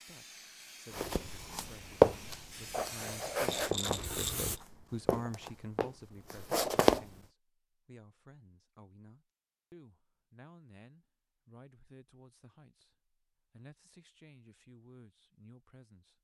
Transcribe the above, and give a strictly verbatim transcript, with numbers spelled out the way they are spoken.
whose arm she convulsively pressed with her hands. We are friends, are we not? Do. Now and then, ride with her towards the heights, and let us exchange a few words in your presence.